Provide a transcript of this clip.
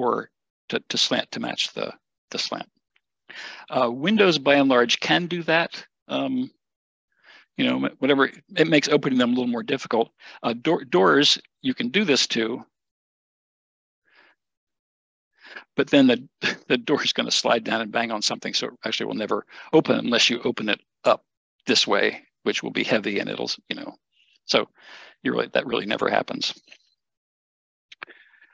or to slant to match the slant. Windows, by and large, can do that. You know, whatever, it makes opening them a little more difficult. Doors, you can do this too, but then the door is going to slide down and bang on something, so it actually will never open unless you open it up this way, which will be heavy, and it'll, you know, so that really never happens.